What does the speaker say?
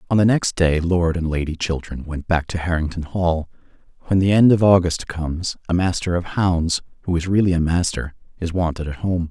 On the next day, Lord and Lady Chiltern went back to Harrington Hall. When the end of August comes, a master of hounds, who is really a master, is wanted at home.